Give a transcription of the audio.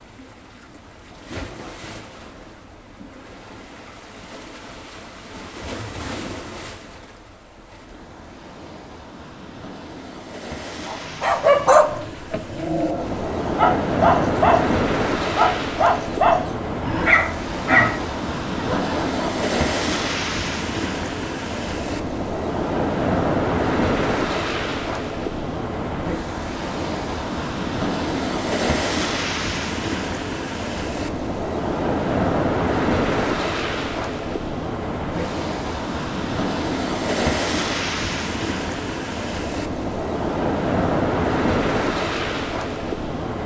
(no speech)